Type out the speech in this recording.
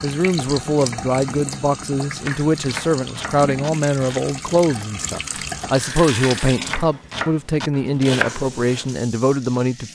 His rooms were full of dry goods boxes, into which his servant was crowding all manner of old clothes and stuff. I suppose he will paint pub would have taken the Indian appropriation and devoted the money to